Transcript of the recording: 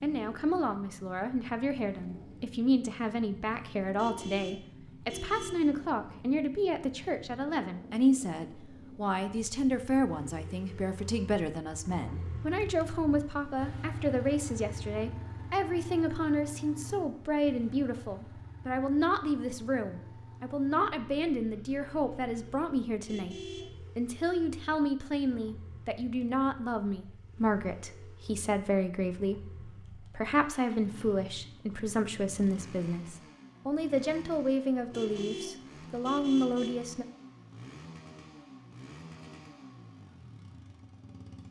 And now come along, Miss Laura, and have your hair done, if you mean to have any back hair at all today. It's past 9 o'clock, and you're to be at the church at 11. And he said, "Why, these tender fair ones, I think, bear fatigue better than us men." When I drove home with Papa, after the races yesterday, everything upon her seemed so bright and beautiful. But I will not leave this room. I will not abandon the dear hope that has brought me here tonight, until you tell me plainly that you do not love me. Margaret, he said very gravely, perhaps I have been foolish and presumptuous in this business. Only the gentle waving of the leaves, the long melodious